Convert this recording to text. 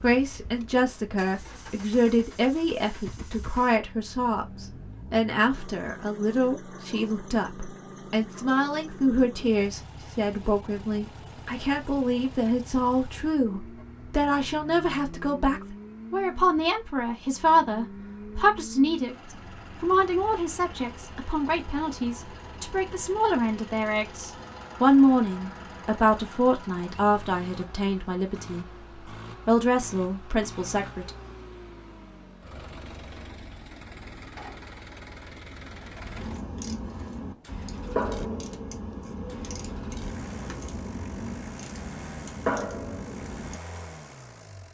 Grace and Jessica exerted every effort to quiet her sobs, and after a little she looked up, and smiling through her tears said brokenly, "I can't believe that it's all true, that I shall never have to go back." Whereupon the Emperor, his father, published an edict commanding all his subjects, upon great penalties, to break the smaller end of their eggs. One morning, about a fortnight after I had obtained my liberty, Reldresal, Principal Secretary,